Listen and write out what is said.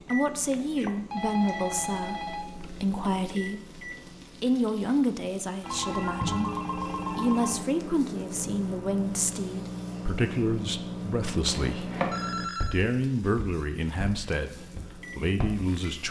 "And what say you, venerable sir?" inquired he. "In your younger days, I should imagine, you must frequently have seen the winged steed." "Particulars breathlessly. Daring burglary in Hampstead. Lady loses